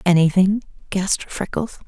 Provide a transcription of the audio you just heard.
Anything? Gasped Freckles.